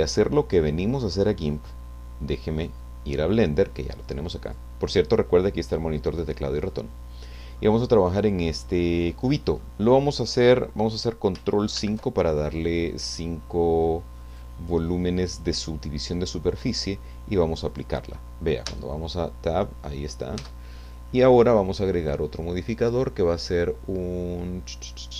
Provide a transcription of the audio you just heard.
hacer lo que venimos a hacer a GIMP, déjeme ir a Blender, que ya lo tenemos acá. Por cierto, recuerda que aquí está el monitor de teclado y ratón. Y vamos a trabajar en este cubito. Lo vamos a hacer control 5 para darle 5 volúmenes de subdivisión de superficie y vamos a aplicarla. Vea, cuando vamos a Tab, ahí está. Y ahora vamos a agregar otro modificador que va a ser un